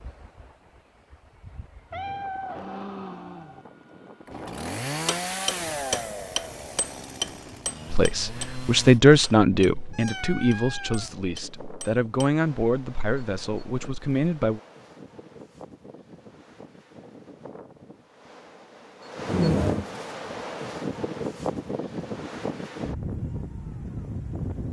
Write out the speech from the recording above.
Place, which they durst not do, and of two evils chose the least, that of going on board the pirate vessel which was commanded by